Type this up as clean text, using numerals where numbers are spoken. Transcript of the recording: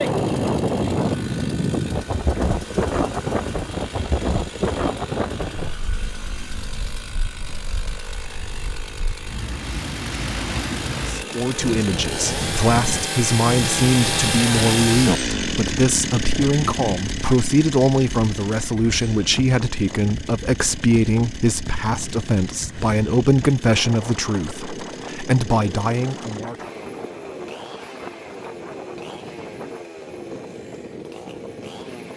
Or 2 images. At last, his mind seemed to be more relieved, but this appearing calm proceeded only from the resolution which he had taken of expiating his past offense by an open confession of the truth, and by dying a martyr.